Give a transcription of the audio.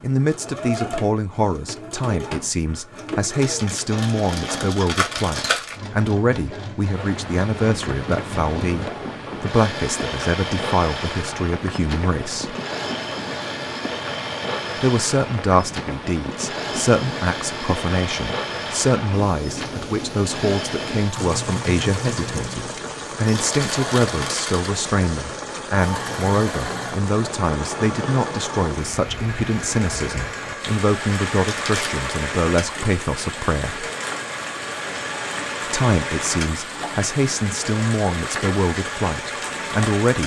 In the midst of these appalling horrors, time, it seems, has hastened still more on its bewildered flight, and already we have reached the anniversary of that foul deed, the blackest that has ever defiled the history of the human race. There were certain dastardly deeds, certain acts of profanation, certain lies at which those hordes that came to us from Asia hesitated. An instinctive reverence still restrained them, and, moreover, in those times they did not destroy with such impudent cynicism, invoking the God of Christians in a burlesque pathos of prayer. Time, it seems, has hastened still more on its bewildered flight, and already